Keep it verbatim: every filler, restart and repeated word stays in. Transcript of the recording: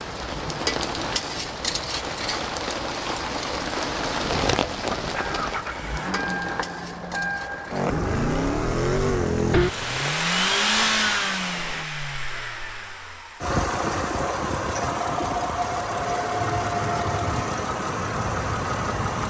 (no speech)